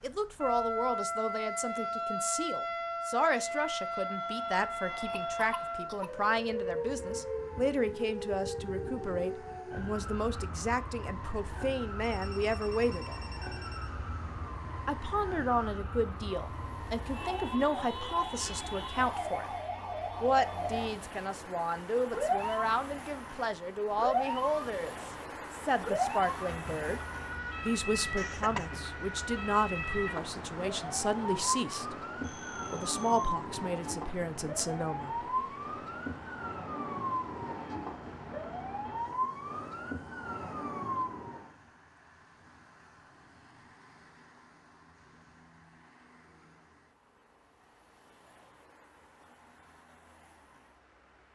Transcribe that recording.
It looked for all the world as though they had something to conceal. Tsar Astrusha couldn't beat that for keeping track of people and prying into their business. Later he came to us to recuperate, and was the most exacting and profane man we ever waited on. I pondered on it a good deal, and could think of no hypothesis to account for it. What deeds can a swan do but swim around and give pleasure to all beholders? Said the sparkling bird. These whispered comments, which did not improve our situation, suddenly ceased, for the smallpox made its appearance in Sonoma.